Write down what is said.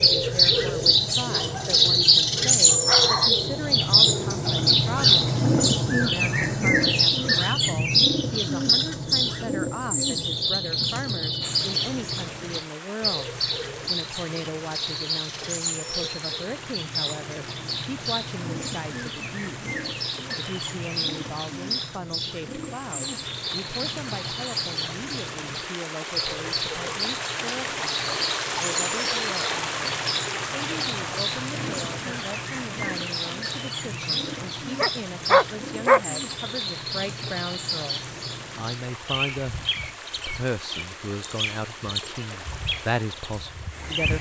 It's therefore with pride that one can say that considering all the complex problems with which the American farmer has to grapple, he is 100 times better off than his brother farmers in any country in the world. When a tornado watch is announced during the approach of a hurricane, however, keep watching the sky to the east. If you see any revolving, funnel-shaped clouds, report them by telephone immediately to your local police department, sheriff's office, or Weather Bureau office. Sweetie, open the door that led from the dining room to the kitchen and peep in a thoughtless young head covered with bright brown curls. I may find a person who has gone out of my kingdom. That is possible. Together